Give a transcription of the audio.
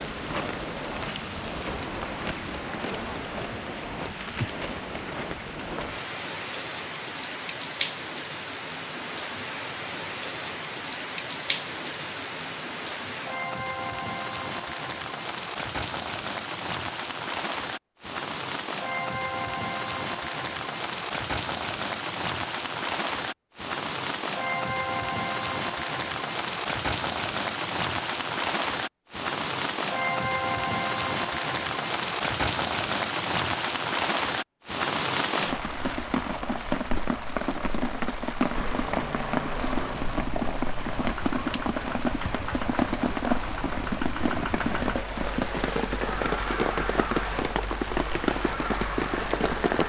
(no speech)